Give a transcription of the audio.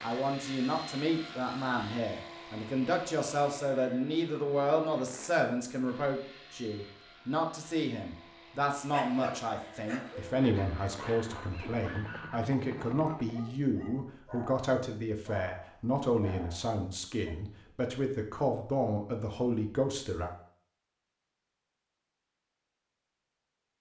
I want you not to meet that man here, and to conduct yourself so that neither the world nor the servants can reproach you. Not to see him. That's not much, I think. If anyone has cause to complain, I think it could not be you who got out of the affair, not only in a sound skin, but with the cordon of the Holy Ghost around.